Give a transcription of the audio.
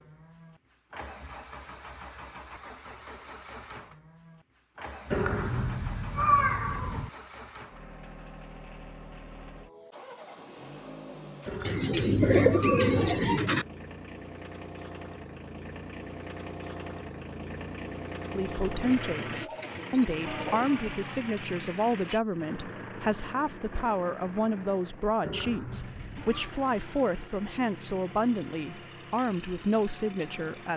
Potentates. Mandate, armed with the signatures of all the government, has half the power of one of those broad sheets, which fly forth from hence so abundantly, armed with no signature at